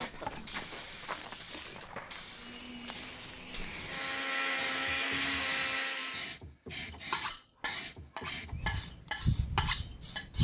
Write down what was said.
(no speech)